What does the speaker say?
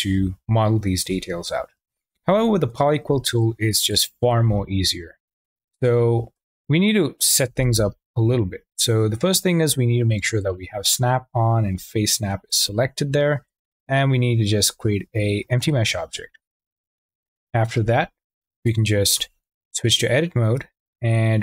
to model these details out. However, the polyquill tool is just far more easier. So we need to set things up a little bit. So the first thing is we need to make sure that we have snap on and face snap is selected there. And we need to just create an empty mesh object. After that, we can just switch to edit mode and